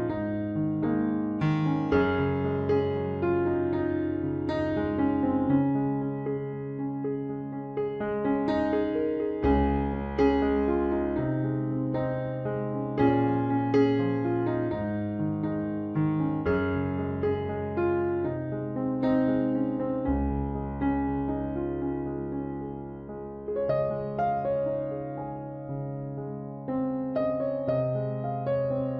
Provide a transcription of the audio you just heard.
(no speech)